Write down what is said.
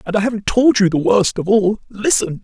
And I haven't told you the worst of all. Listen.